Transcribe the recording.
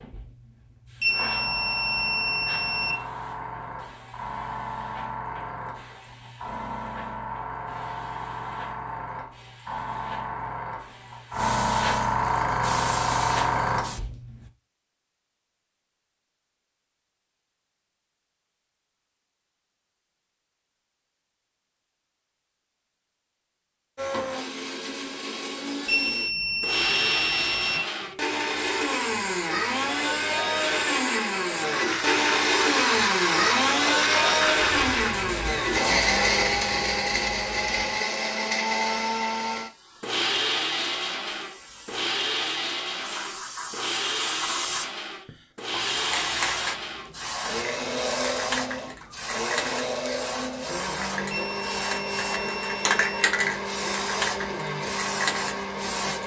(no speech)